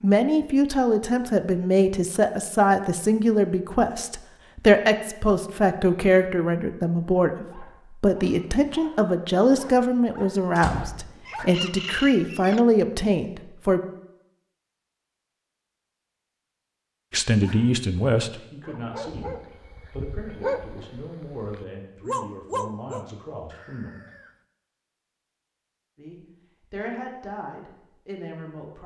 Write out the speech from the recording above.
Many futile attempts had been made to set aside the singular bequest. Their ex post facto character rendered them abortive. But the attention of a jealous government was aroused, and a decree finally obtained for extended to east and west. He could not see, but apparently it was no more than 3 or 4 miles across from them. There had died in a remote